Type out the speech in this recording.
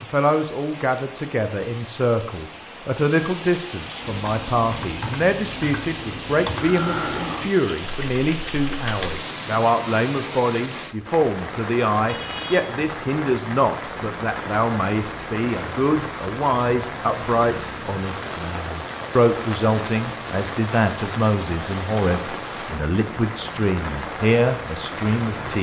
fellows all gathered together in circle at a little distance from my party, and there disputed with great vehemence and fury for nearly 2 hours. Thou art lame of body, deformed to the eye, yet this hinders not but that thou mayest be a good, a wise, upright, honest man. Throat resulting, as did that of Moses in Horeb, in a liquid stream, here a stream of tears.